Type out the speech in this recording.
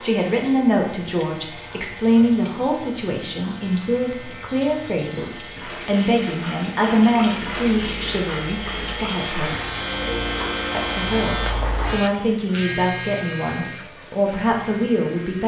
She had written a note to George explaining the whole situation in good, clear phrases and begging him, as a man of true chivalry, to help her. But to her, "So I'm thinking you'd best get me one, or perhaps a wheel would be better."